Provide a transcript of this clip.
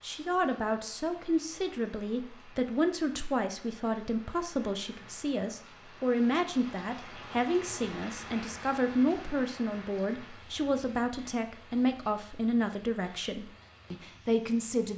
She ought about so considerably that once or twice we thought it impossible she could see us, or imagined that, having seen us and discovered no person on board, she was about to tack and make off in another direction. They considered